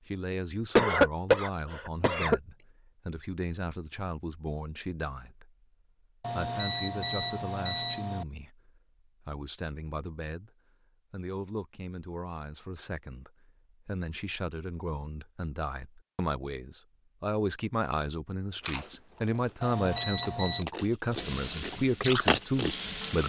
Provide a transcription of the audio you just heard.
She lay as you saw her all the while upon her bed, and a few days after the child was born she died. I fancy that just at the last she knew me. I was standing by the bed, and the old look came into her eyes for a second, and then she shuddered and groaned and died. My ways. I always keep my eyes open in the streets, and in my time I have chanced upon some queer customers and queer cases too, but